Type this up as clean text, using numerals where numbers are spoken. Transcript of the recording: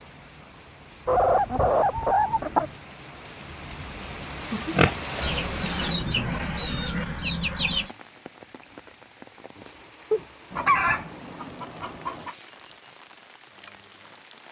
(no speech)